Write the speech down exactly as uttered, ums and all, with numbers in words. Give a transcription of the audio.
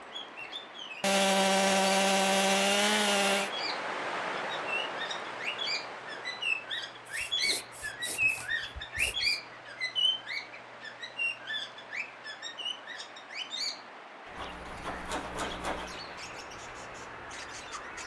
(no speech)